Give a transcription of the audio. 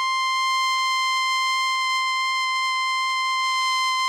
(no speech)